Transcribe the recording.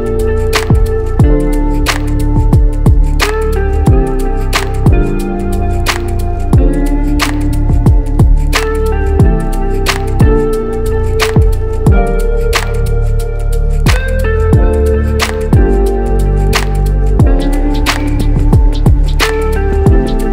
(no speech)